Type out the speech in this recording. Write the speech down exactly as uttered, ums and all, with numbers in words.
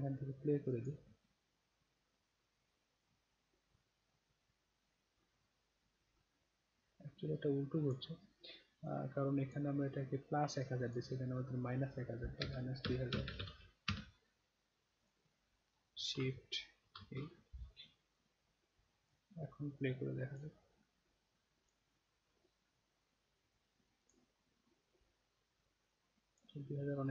এখান থেকে প্লে করে দিই। অ্যাকচুয়ালি এটা উল্টো হচ্ছে, কারণ এখানে আমরা এটাকে প্লাস এক হাজার দিচ্ছি, এখানে আমাদের মাইনাস এক হাজার মাইনাস দুই হাজার। শিফট এই, এখন প্লে করে দেখা যাক। দুই হাজার